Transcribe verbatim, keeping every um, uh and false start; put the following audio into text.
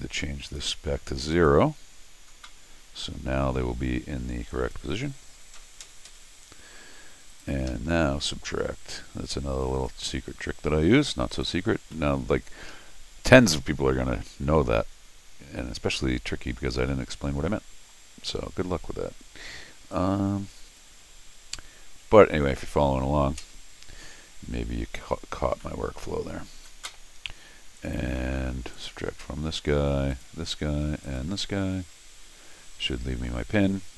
to change this back to zero. So now they will be in the correct position. And now subtract. That's another little secret trick that I use. Not so secret. Now, like, tens of people are going to know that. And especially tricky because I didn't explain what I meant. So good luck with that. Um, but anyway, if you're following along, maybe you ca caught my workflow there. And subtract from this guy, this guy, and this guy. Should leave me my pin.